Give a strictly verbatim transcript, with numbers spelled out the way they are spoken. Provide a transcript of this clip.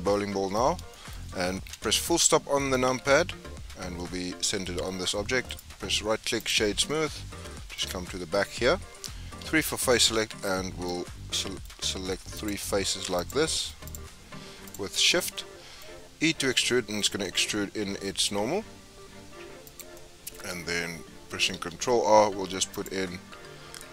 bowling ball now and press full stop on the numpad and will be centered on this object. Press right click, shade smooth, just come to the back here, three for face select, and we'll se select three faces like this with shift, E to extrude, and it's going to extrude in its normal, and then pressing control R we'll just put in